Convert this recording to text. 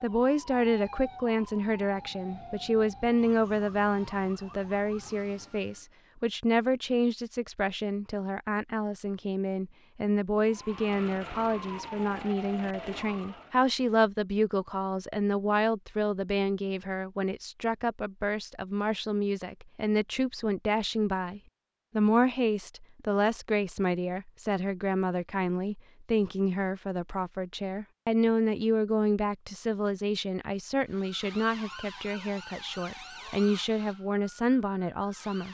The boys darted a quick glance in her direction, but she was bending over the valentines with a very serious face, which never changed its expression till her Aunt Allison came in and the boys began their apologies for not meeting her at the train. How she loved the bugle calls and the wild thrill the band gave her when it struck up a burst of martial music and the troops went dashing by! "The more haste, the less grace, my dear," said her grandmother kindly, thanking her for the proffered chair. "If I had known that you were going back to civilization, I certainly should not have kept your hair cut short, and you should have worn a sunbonnet all summer.